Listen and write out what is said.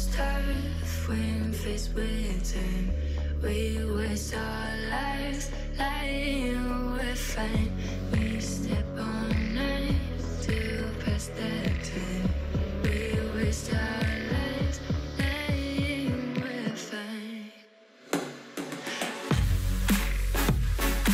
Tough when faced with time. We waste our lives lying, we're fine. We step on ice to pass that time. We waste our lives lying, we're fine.